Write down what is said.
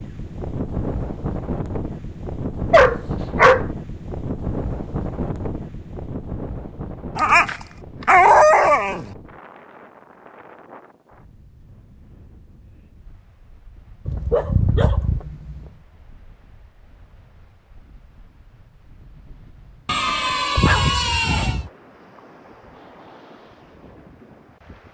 (no speech)